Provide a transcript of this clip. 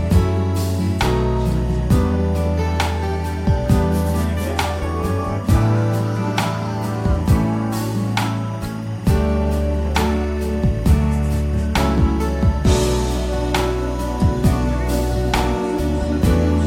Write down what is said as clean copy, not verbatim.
(no speech)